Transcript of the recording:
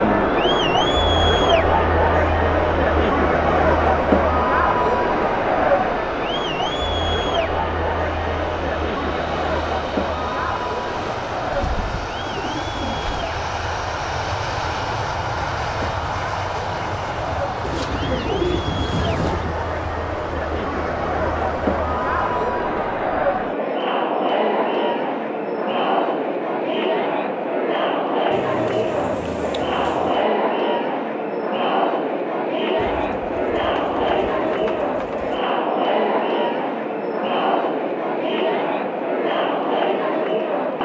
(no speech)